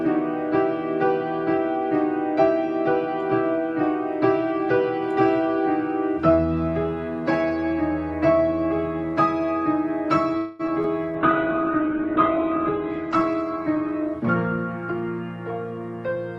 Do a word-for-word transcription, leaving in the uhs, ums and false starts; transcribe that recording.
(no speech)